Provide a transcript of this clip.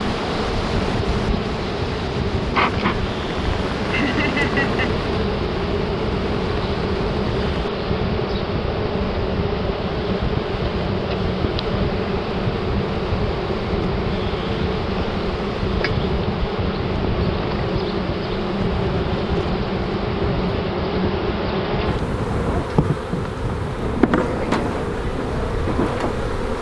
(no speech)